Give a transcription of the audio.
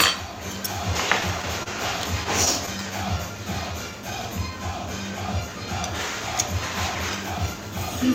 (no speech)